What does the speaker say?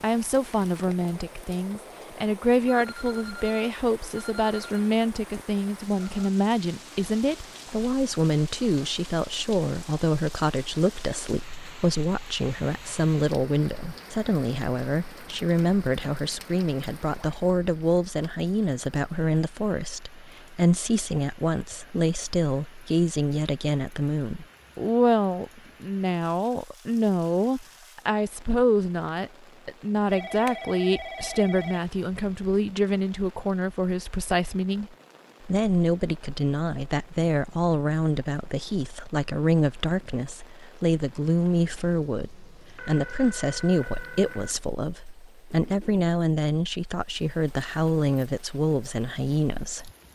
I am so fond of romantic things, and a graveyard full of buried hopes is about as romantic a thing as one can imagine, isn't it? The wise woman, too, she felt sure, although her cottage looked asleep, was watching her at some little window. Suddenly, however, she remembered how her screaming had brought the horde of wolves and hyenas about her in the forest, and ceasing at once, lay still, gazing yet again at the moon. Well, now, no, I suppose not. Not exactly, stammered Matthew, uncomfortably driven into a corner for his precise meaning. Then nobody could deny that there, all round about the heath, like a ring of darkness, lay the gloomy fir-wood, and the princess knew what it was full of, and every now and then she thought she heard the howling of its wolves and hyenas.